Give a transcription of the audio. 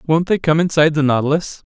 Won't they come inside the Nautilus?